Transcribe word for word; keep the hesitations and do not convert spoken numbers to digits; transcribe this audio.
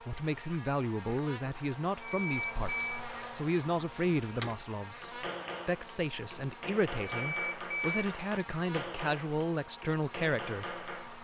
What makes him valuable is that he is not from these parts, so he is not afraid of the Maslovs. Vexatious and irritating was that it had a kind of casual, external character,